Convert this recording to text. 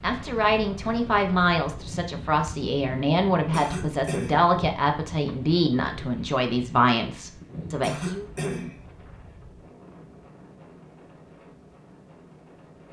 After riding 25 miles through such a frosty air, Nan would have had to possess a delicate appetite indeed not to enjoy these viands of a hue.